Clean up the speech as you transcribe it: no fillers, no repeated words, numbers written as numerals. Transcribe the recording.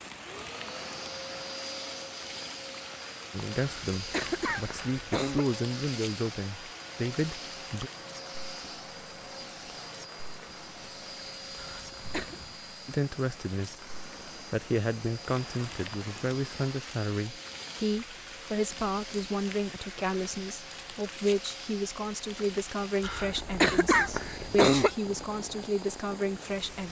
That's true. But sleep with frozen windows open. David? The interestedness that he had been contented with a very slender salary. He, for his part, was wondering at her carelessness, of which he was constantly discovering fresh evidences.